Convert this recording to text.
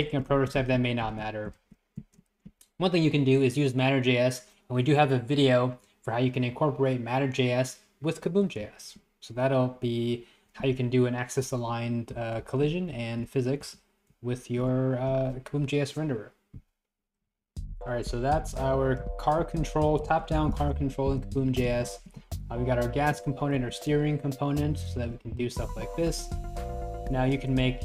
making a prototype, that may not matter. One thing you can do is use Matter.js, and we do have a video for how you can incorporate Matter.js with Kaboom.js. So that'll be how you can do an axis-aligned collision and physics with your Kaboom.js renderer. All right, so that's our car control, top-down car control in Kaboom.js. We got our gas component, our steering component, so that we can do stuff like this. Now you can make